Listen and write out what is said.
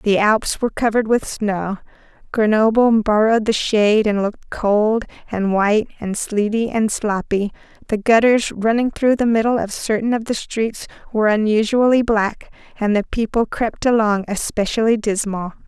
The Alps were covered with snow. Grenoble borrowed the shade and looked cold and white and sleety and sloppy. The gutters running through the middle of certain of the streets were unusually black, and the people crept along especially dismal.